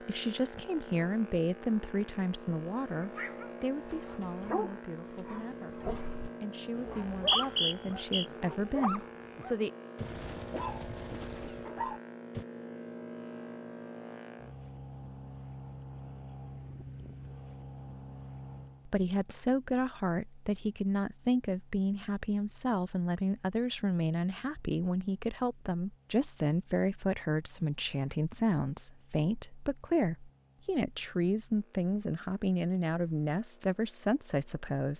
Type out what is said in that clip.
If she just came here and bathed them 3 times in the water, they would be smaller and more beautiful than ever, and she would be more lovely than she has ever been. So the But he had so good a heart that he could not think of being happy himself and letting others remain unhappy when he could help them. Just then Fairyfoot heard some enchanting sounds, faint but clear. "Looking at trees and things and hopping in and out of nests ever since, I suppose,"